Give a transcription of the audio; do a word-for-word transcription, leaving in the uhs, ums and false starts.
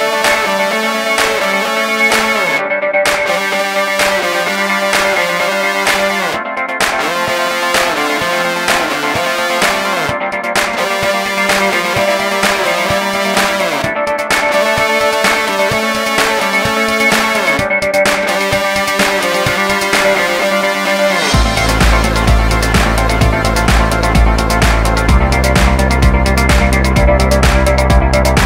(no speech)